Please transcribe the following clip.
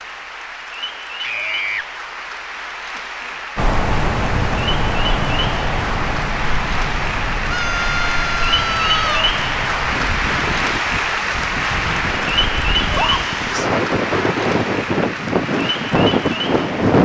(no speech)